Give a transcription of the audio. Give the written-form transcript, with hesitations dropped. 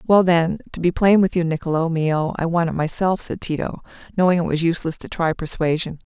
"Well then, to be plain with you, Niccolo mio, I won it myself," said Tito, knowing it was useless to try persuasion.